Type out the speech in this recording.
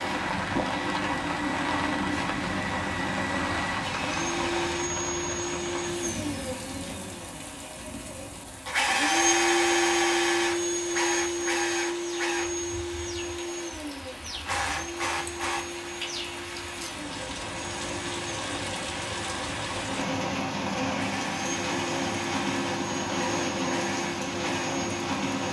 (no speech)